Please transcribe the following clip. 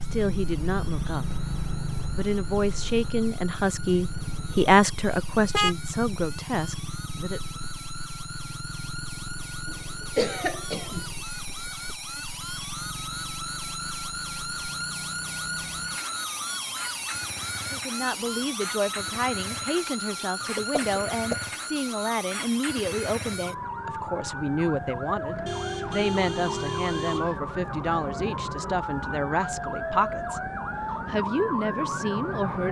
Still he did not look up, but in a voice shaken and husky, he asked her a question so grotesque that it... She could not believe the joyful tidings, hastened herself to the window, and, seeing Aladdin, immediately opened it. Of course, we knew what they wanted. They meant us to hand them over $50 each to stuff into their rascally pockets. Have you never seen or heard